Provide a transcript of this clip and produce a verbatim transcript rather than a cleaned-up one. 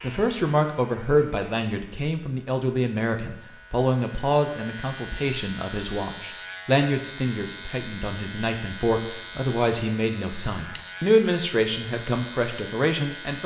The first remark overheard by Lanyard came from the elderly American, following a pause and a consultation of his watch. Lanyard's fingers tightened on his knife and fork, otherwise he made no sign. The new administration had come fresh decorations, and